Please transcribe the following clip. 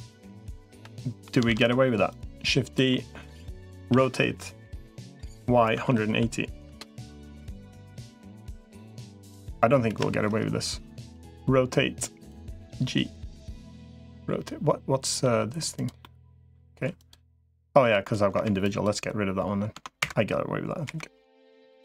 Do we get away with that? Shift D, rotate Y 180. I don't think we'll get away with this. Rotate G. Rotate. What's this thing? Okay. Oh yeah, because I've got individual. Let's get rid of that one then. I got away with that, I think.